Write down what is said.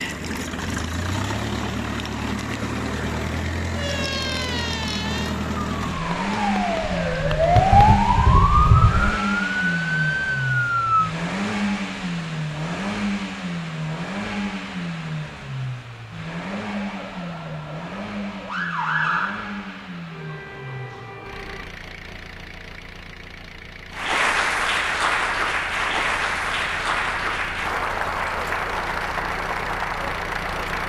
(no speech)